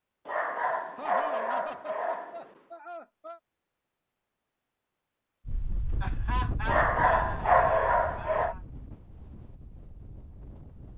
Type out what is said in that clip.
(no speech)